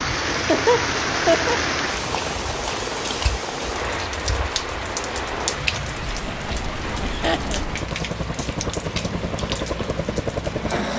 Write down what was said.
(no speech)